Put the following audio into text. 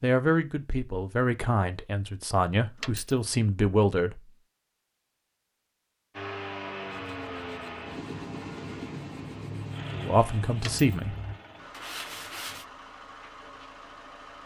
They are very good people, very kind, answered Sonia, who still seemed bewildered. You often come to see me.